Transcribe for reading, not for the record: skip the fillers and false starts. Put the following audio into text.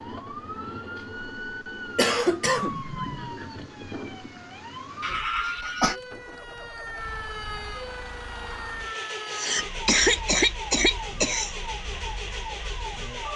(no speech)